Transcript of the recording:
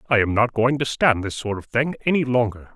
I am not going to stand this sort of thing any longer.